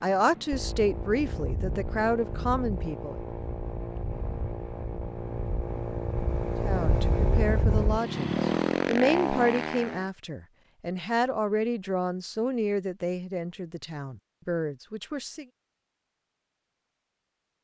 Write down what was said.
I ought to state briefly that the crowd of common people town to prepare for the lodgings. The main party came after, and had already drawn so near that they had entered the town. Birds, which were singing